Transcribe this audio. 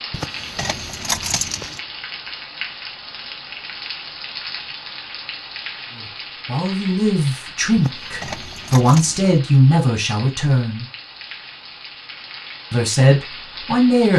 While you live, drink, for once dead you never shall return. Others said, why ne'er